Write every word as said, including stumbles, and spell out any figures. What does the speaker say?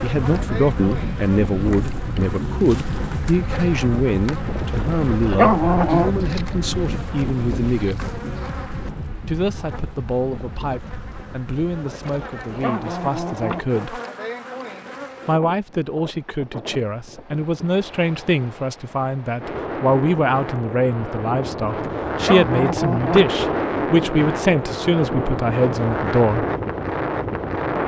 He had not forgotten, and never would, never could, the occasion when, to harm Lilla, the woman had consorted even with the nigger. To this I put the bowl of a pipe, and blew in the smoke of the weed as fast as I could. My wife did all she could to cheer us, and it was no strange thing for us to find that, while we were out in the rain with the livestock, she had made some new dish, which we would scent as soon as we put our heads in at the door.